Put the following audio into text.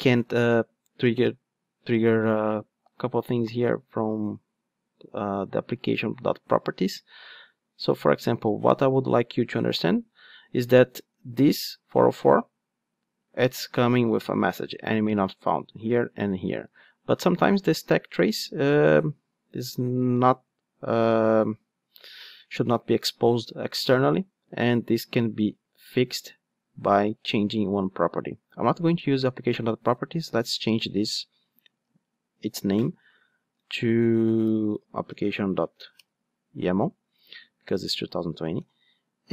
can't trigger a couple of things here from the application.properties. So for example, what I would like you to understand is that this 404, it's coming with a message, enemy not found, here and here. But sometimes the stack trace is not should not be exposed externally, and this can be fixed by changing one property. I'm not going to use application.properties. Let's change this, its name, to application.yaml because it's 2020.